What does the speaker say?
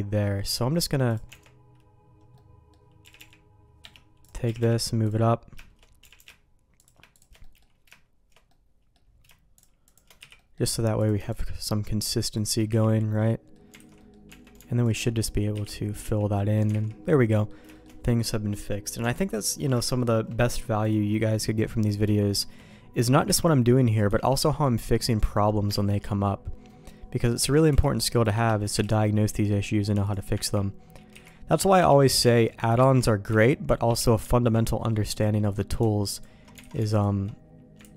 there. So I'm just gonna take this and move it up. Just so that way we have some consistency going, right? And then we should just be able to fill that in, and there we go. Things have been fixed. And I think that's, you know, some of the best value you guys could get from these videos is not just what I'm doing here, but also how I'm fixing problems when they come up. Because it's a really important skill to have, is to diagnose these issues and know how to fix them. That's why I always say add-ons are great, but also a fundamental understanding of the tools is